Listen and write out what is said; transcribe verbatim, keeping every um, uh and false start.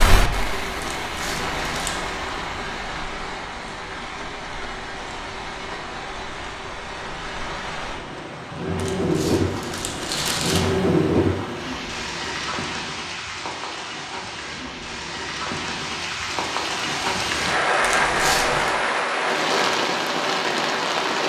(no speech)